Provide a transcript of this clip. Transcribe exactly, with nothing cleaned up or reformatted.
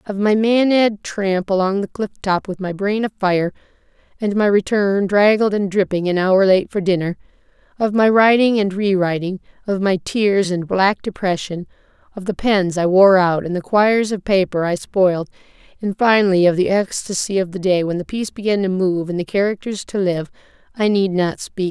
of my man-mad tramp along the cliff-top with my brain afire, and my return draggled and dripping an hour late for dinner, of my writing and rewriting, of my tears and black depression, of the pens I wore out and the quires of paper I spoiled, and finally of the ecstasy of the day when the piece began to move and the characters to live, I need not speak.